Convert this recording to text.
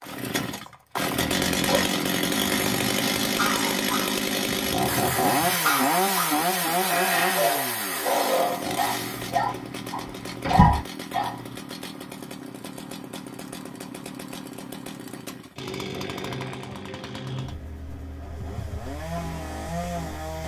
(no speech)